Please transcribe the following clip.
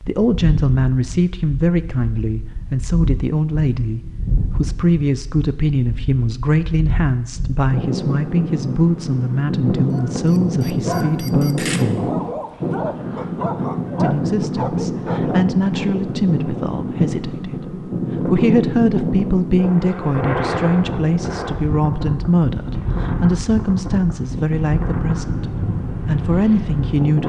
The old gentleman received him very kindly, and so did the old lady, whose previous good opinion of him was greatly enhanced by his wiping his boots on the mat until the soles of his feet burned through. In existence, and naturally timid withal, hesitated, for he had heard of people being decoyed into strange places to be robbed and murdered, under circumstances very like the present, and for anything he knew to